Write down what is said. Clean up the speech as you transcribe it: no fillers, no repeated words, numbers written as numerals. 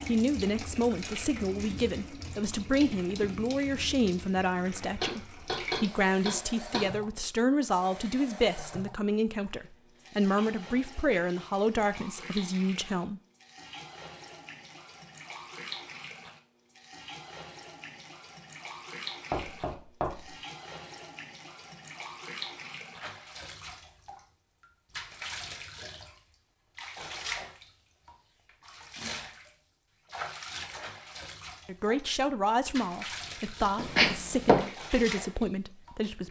He knew the next moment the signal would be given that was to bring him either glory or shame from that iron statue. He ground his teeth together with stern resolve to do his best in the coming encounter, and murmured a brief prayer in the hollow darkness of his huge helm. A great shout arose from all, that thought with a sickening, bitter disappointment that it was